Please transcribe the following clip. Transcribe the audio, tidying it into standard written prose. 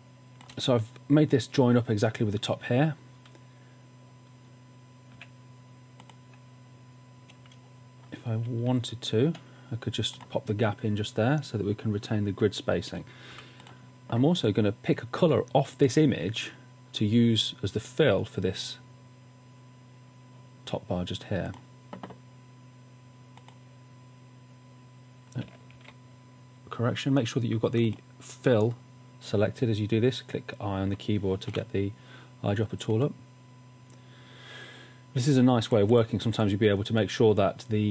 So I've made this join up exactly with the top here. If I wanted to, I could just pop the gap in just there so that we can retain the grid spacing. I'm also going to pick a colour off this image to use as the fill for this top bar just here. Correction, make sure that you've got the fill selected as you do this. Click I on the keyboard to get the eyedropper tool up. This is a nice way of working. Sometimes you'll be able to make sure that the